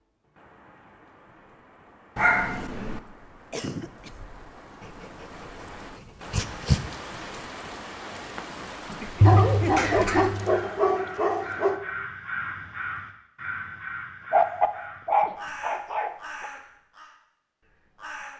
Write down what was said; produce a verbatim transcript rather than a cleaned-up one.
(no speech)